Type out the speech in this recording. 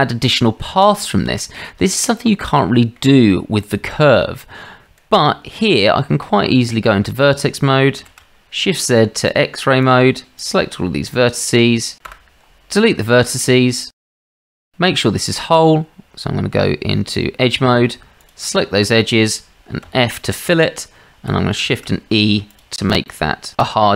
add additional paths from this. This is something you can't really do with the curve. But here I can quite easily go into vertex mode, Shift Z to X-ray mode, select all of these vertices, delete the vertices, make sure this is whole, so I'm going to go into edge mode, select those edges, and F to fillet, and I'm going to Shift and E to make that a hard